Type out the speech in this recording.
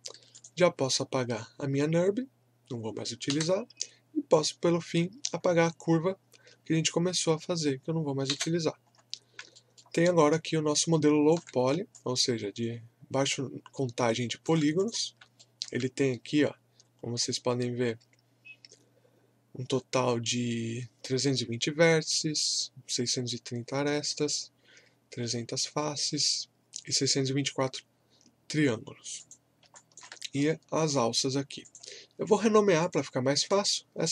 Já posso apagar a minha NURB, não vou mais utilizar. E posso, pelo fim, apagar a curva que a gente começou a fazer, que eu não vou mais utilizar. Tem agora aqui o nosso modelo low poly, ou seja, de baixa contagem de polígonos. Ele tem aqui, ó, como vocês podem ver, um total de 320 vértices, 630 arestas, 300 faces e 624 triângulos. E as alças aqui. Eu vou renomear para ficar mais fácil.